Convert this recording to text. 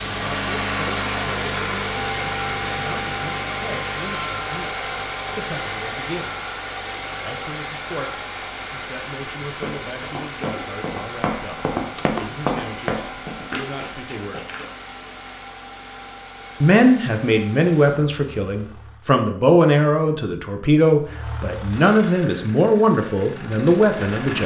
Not against the hedge or the sharp knees. The tug of war began. As for Mrs. Quirk, she sat motionless on the backseat of the dog cart, all wrapped up, eating her sandwiches. She did not speak a word. Men have made many weapons for killing, from the bow and arrow to the torpedo, but none of them is more wonderful than the weapon of the